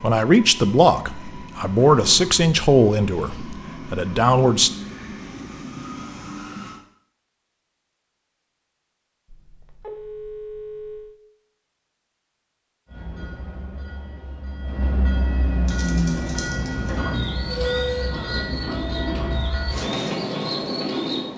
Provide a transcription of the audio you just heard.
When I reached the block, I bored a 6-inch hole into her at a downward